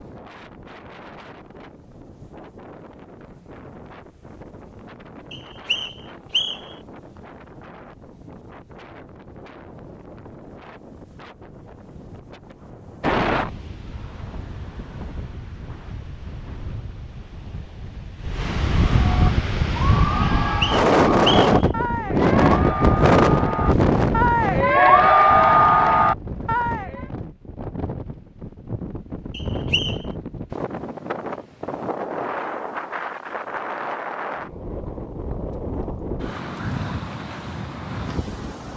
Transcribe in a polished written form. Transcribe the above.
(no speech)